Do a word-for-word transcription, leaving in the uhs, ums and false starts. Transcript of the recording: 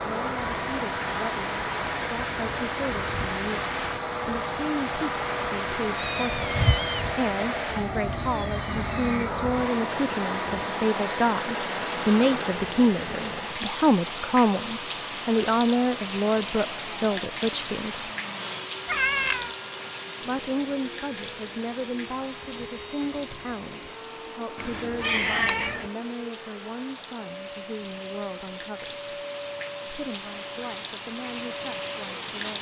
All are seated together, flanked by crusaders and knights, and the streaming people of the accused courtyard. And in the great hall are to be seen the sword and accoutrements of the fabled god, the mace of the kingmaker, the helmet of Cromwell, and the armor of Lord Brooke, Earl of Lichfield. But England's budget has never been ballasted with a single pound to help preserve inviolate the memory of her one son to whom the world uncovers, the epitomized life of the man who just once belonged.